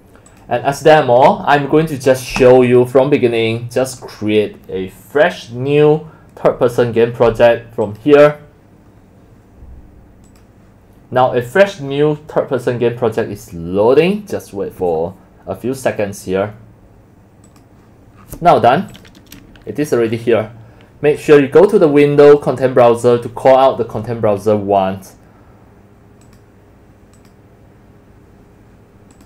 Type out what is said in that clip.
And as demo, I'm going to just show you from beginning, just create a fresh new third-person game project from here. Now a fresh new third-person game project is loading. Just wait for a few seconds here. Now done. It is already here. Make sure you go to the window content browser to call out the content browser once.